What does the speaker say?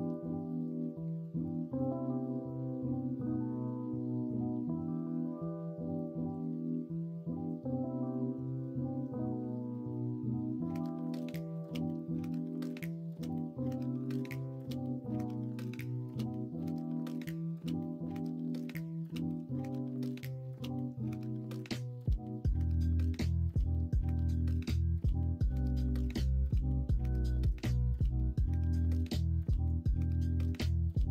(no speech)